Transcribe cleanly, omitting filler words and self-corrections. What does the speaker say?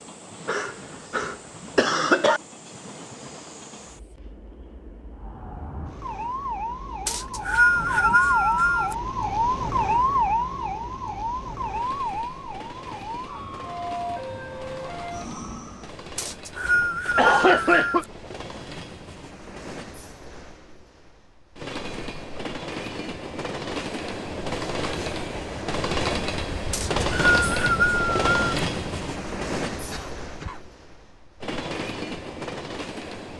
(no speech)